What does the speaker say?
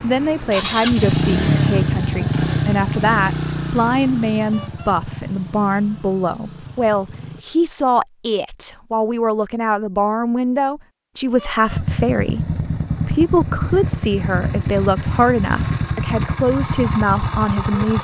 Then they played hide-and-go-seek in K Country, and after that, Blind Man Buff in the barn below. Well, he saw it while we were looking out of the barn window. She was half fairy. People could see her if they looked hard enough. Had closed his mouth on his amazing